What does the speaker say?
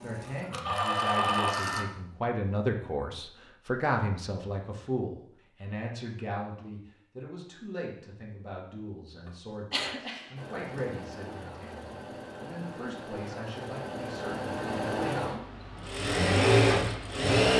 D'Artagnan, whose ideas had taken quite another course, forgot himself like a fool, and answered gallantly that it was too late to think about duels and sword fights. I'm quite ready, said D'Artagnan. But in the first place, I should like to be certain of the way out.